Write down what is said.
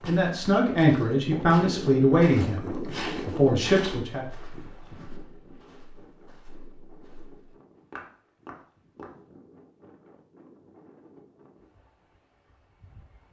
In that snug anchorage he found his fleet awaiting him, the 4 ships which had